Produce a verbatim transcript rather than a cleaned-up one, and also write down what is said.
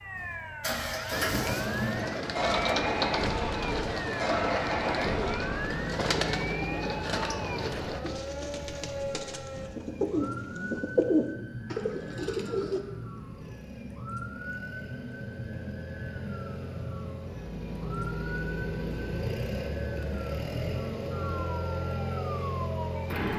(no speech)